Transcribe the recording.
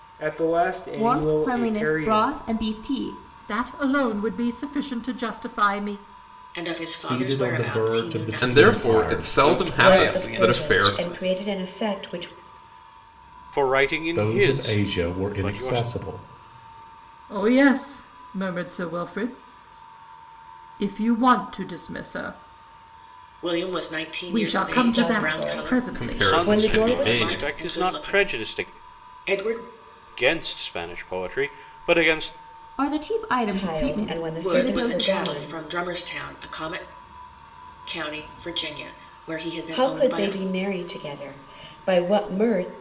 At the last annual cleanliness, broth, and beef tea. That alone would be sufficient to justify me. And of his father's whereabouts, and therefore it seldom happens that a fair and created an effect which for writing in those of Asia were inaccessible. Oh yes, murmured Sir Wilfrid. If you want to dismiss her. William was 19 years of age. We shall come to that presently. When the door was Spartak is not prejudicing Edward against Spanish poetry, but against are the chief items of treatment. And when the Wood was in chattel from Drummerstown, Accomack County, Virginia, where he had been owned by... How could they be married together? By what mirth